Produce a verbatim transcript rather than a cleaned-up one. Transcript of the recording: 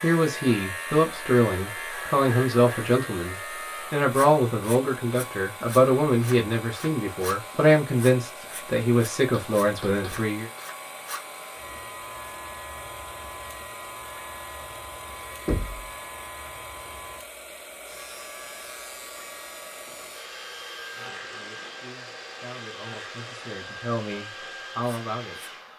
Here was he, Philip Sterling, calling himself a gentleman, in a brawl with a vulgar conductor about a woman he had never seen before, but I am convinced that he was sick of Florence within three years. Found it almost necessary to tell me all about it.